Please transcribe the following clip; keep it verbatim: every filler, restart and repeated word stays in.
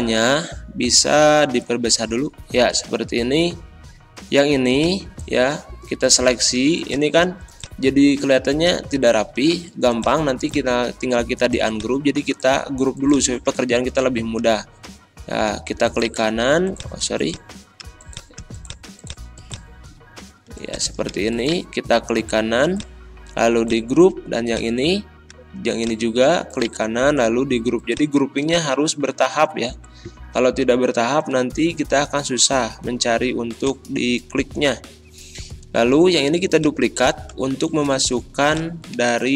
nya bisa diperbesar dulu ya, seperti ini. Yang ini ya kita seleksi, ini kan jadi kelihatannya tidak rapi, gampang. Nanti kita tinggal kita di ungroup, jadi kita grup dulu supaya pekerjaan kita lebih mudah ya. Kita klik kanan, oh sorry ya, seperti ini. Kita klik kanan lalu di grup, dan yang ini yang ini juga klik kanan lalu di grup. Jadi groupingnya harus bertahap ya. Kalau tidak bertahap nanti kita akan susah mencari untuk dikliknya. Lalu yang ini kita duplikat untuk memasukkan dari